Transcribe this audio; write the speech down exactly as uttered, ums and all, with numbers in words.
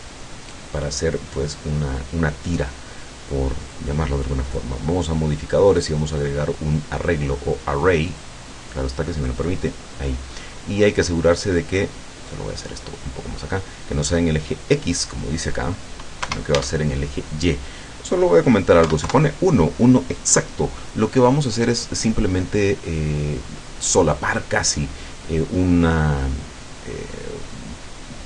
para hacer pues una, una tira, por llamarlo de alguna forma. Vamos a modificadores y vamos a agregar un arreglo o array, claro está que si me lo permite, ahí. Y hay que asegurarse de que, solo voy a hacer esto un poco más acá, que no sea en el eje X, como dice acá, sino que va a ser en el eje Y. Solo voy a comentar algo, si pone uno, uno exacto, lo que vamos a hacer es simplemente eh, solapar casi eh, una... Eh,